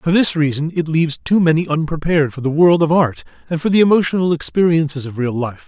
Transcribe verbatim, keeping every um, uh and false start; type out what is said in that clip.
For this reason, it leaves too many unprepared for the world of art and for the emotional experiences of real life.